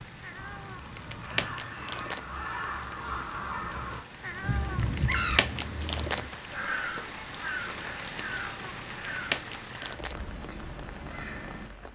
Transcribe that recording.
(no speech)